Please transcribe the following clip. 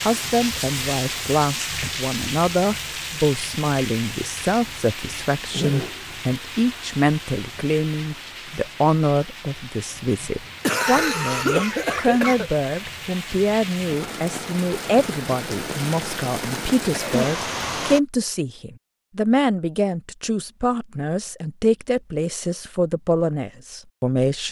Husband and wife glanced at one another, both smiling with self-satisfaction and each mentally claiming the honor of this visit. One morning, Colonel Berg, whom Pierre knew as he knew everybody in Moscow and Petersburg, came to see him. The men began to choose partners and take their places for the Polonaise formation.